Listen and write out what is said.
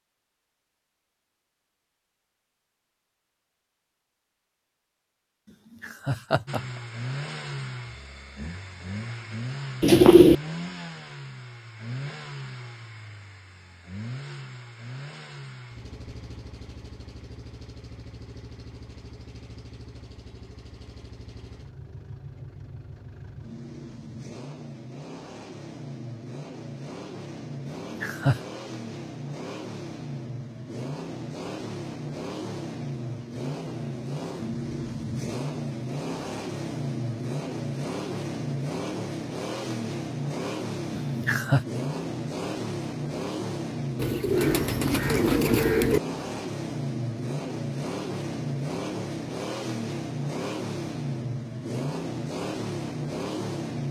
(no speech)